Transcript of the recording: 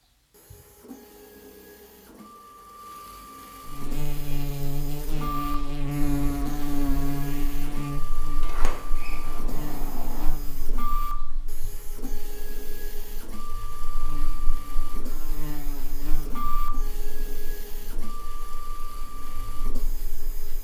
(no speech)